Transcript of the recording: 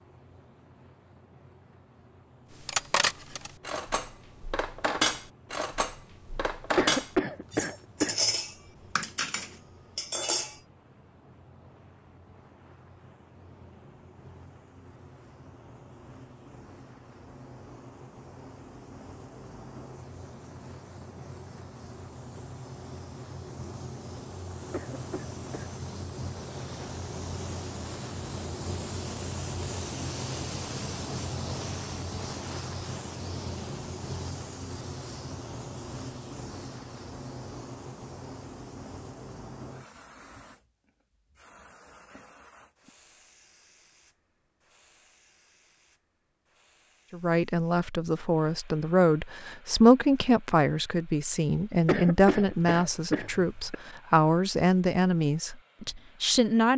To right and left of the forest and the road, smoking campfires could be seen, and indefinite masses of troops, ours and the enemy's.